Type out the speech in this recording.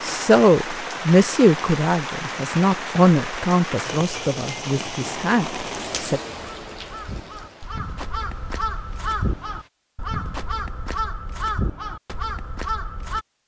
So, Monsieur Kurager has not honored Countess Rostova with his hand, said